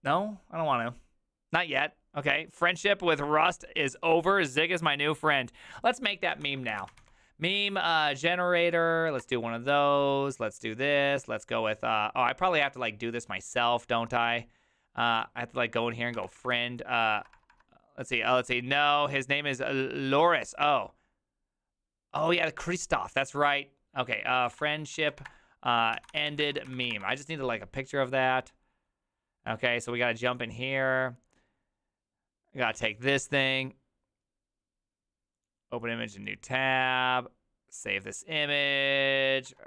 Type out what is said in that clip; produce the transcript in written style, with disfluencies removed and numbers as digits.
No, I don't want to. Not yet. Okay, friendship with Rust is over. Zig is my new friend. Let's make that meme now. Meme generator. Let's do one of those. Let's do this. Let's go with, oh, I probably have to like do this myself, don't I? I have to like go in here and go friend. Let's see. Let's see. No, his name is Loris. Oh. Oh yeah, Christoph. That's right. Okay, friendship ended meme. I just need like a picture of that. Okay, so we got to jump in here. I got to take this thing. Open image in new tab. Save this image.